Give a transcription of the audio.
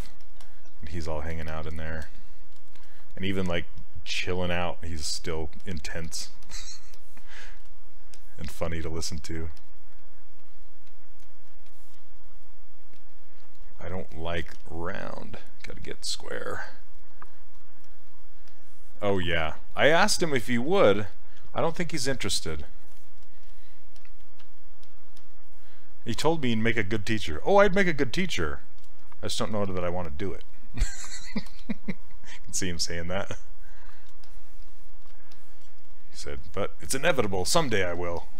and he's all hanging out in there, and even like chilling out, he's still intense and funny to listen to. I don't like round, gotta get square. Oh yeah, I asked him if he would. I don't think he's interested. He told me he'd make a good teacher. Oh, I'd make a good teacher. I just don't know that I want to do it. You can see him saying that. He said, but it's inevitable. Someday I will.